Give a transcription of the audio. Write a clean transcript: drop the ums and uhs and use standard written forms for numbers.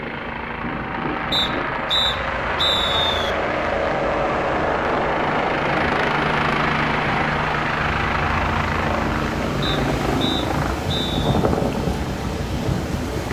(no speech)